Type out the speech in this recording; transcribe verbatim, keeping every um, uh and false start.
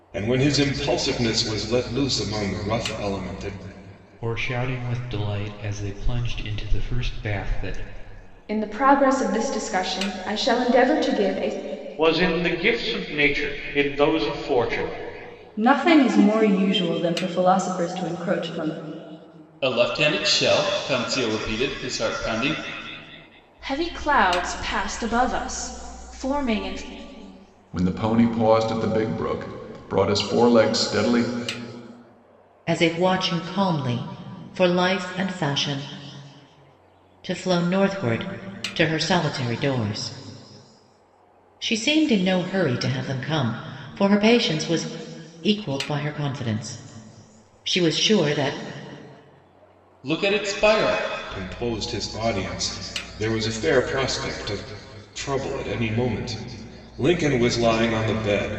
And when his impulsiveness was let loose among the rough element that... Or shouting with delight as they plunged into the first bath that... In the progress of this discussion, I shall endeavor to give a... Was in the gifts of nature, in those of fortune. Nothing is more usual than for philosophers to encroach upon the... A left-handed shell, Conseil repeated, his heart pounding. Heavy clouds passed above us, forming and... When the pony paused at the big brook, brought his forelegs steadily... As if watching calmly for life and fashion, to flow northward to her solitary doors. She seemed in no hurry to have them come, for her patience was equaled by her confidence. She was sure that... Look at its spiral, composed his audience. There was a fair prospect of trouble at any moment. Lincoln was lying on the bed,